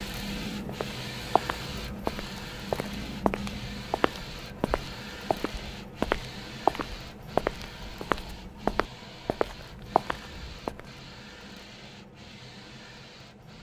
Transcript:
(no speech)